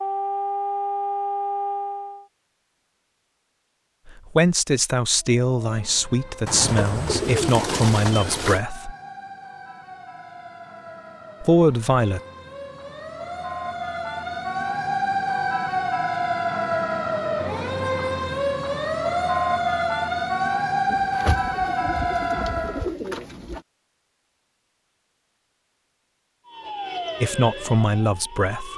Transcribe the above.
Whence didst thou steal thy sweet that smells, if not from my love's breath? Forward, violet. If not from my love's breath.